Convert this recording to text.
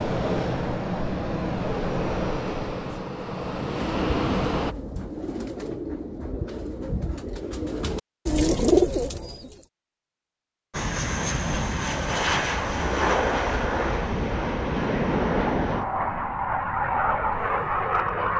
(no speech)